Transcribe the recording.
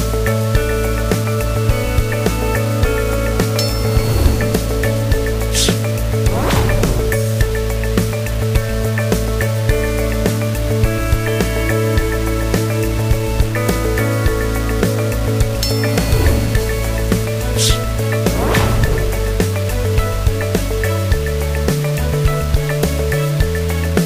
(no speech)